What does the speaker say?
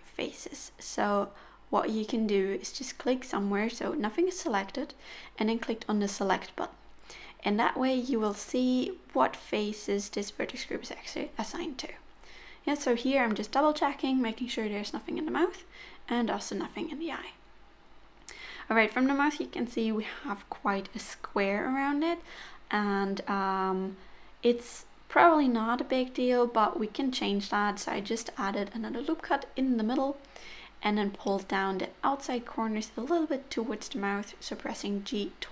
faces. So what you can do is just click somewhere, so nothing is selected, and then click on the select button. And that way you will see what faces this vertex group is actually assigned to. Yeah, so here I'm just double checking, making sure there's nothing in the mouth and also nothing in the eye. Alright, from the mouth you can see we have quite a square around it, and it's probably not a big deal, but we can change that. So I just added another loop cut in the middle and then pulled down the outside corners a little bit towards the mouth, so pressing G